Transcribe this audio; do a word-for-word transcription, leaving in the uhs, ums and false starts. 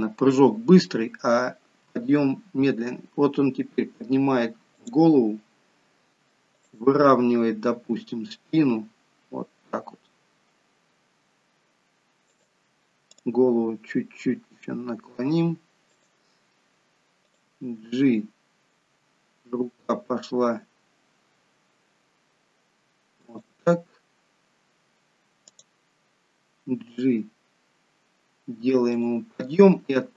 прыжок быстрый, а подъем медленный. Вот он теперь поднимает голову, выравнивает, допустим, спину. Вот так вот. Голову чуть-чуть еще наклоним. G. Рука пошла вот так. G. Делаем ему подъем и отпускаем.